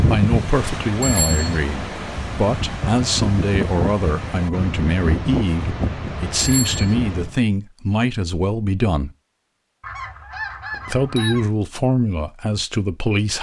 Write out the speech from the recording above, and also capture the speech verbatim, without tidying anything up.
I know perfectly well, I agreed. But, as someday or other I'm going to marry Eve, it seems to me the thing might as well be done. Without the usual formula as to the police